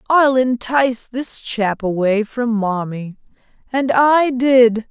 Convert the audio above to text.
I'll entice this chap away from Mommy. And I did.